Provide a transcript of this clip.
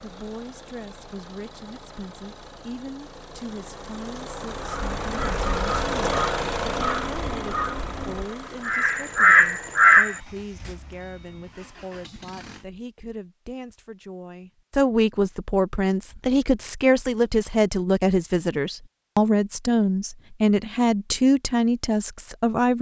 The boy's dress was rich and expensive, even to his fine silk stockings and tan shoes, but he remained as old and disreputable. So pleased was Garabin with this horrid plot that he could have danced for joy. So weak was the poor Prince that he could scarcely lift his head to look at his visitors. All red stones, and it had 2 tiny tusks of ivory.